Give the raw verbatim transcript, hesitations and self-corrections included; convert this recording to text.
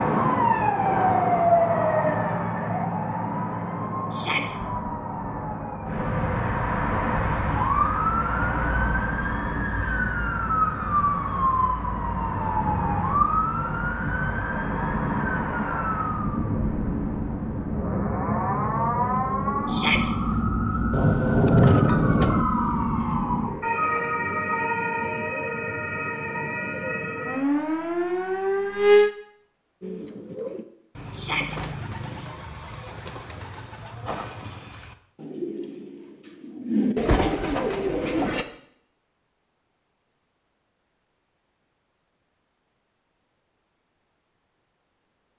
Shit! Shit! Shit!